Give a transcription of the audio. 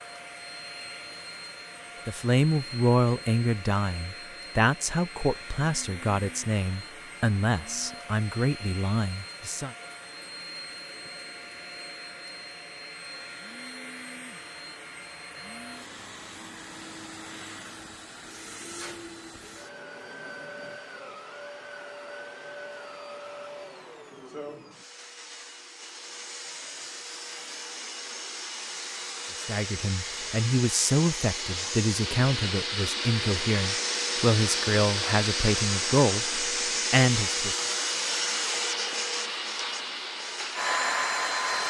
The flame of royal anger dying, that's how court plaster got its name, unless I'm greatly lying. Staggered him, and he was so affected that his account of it was incoherent. Well, his grill has a plating of gold, and his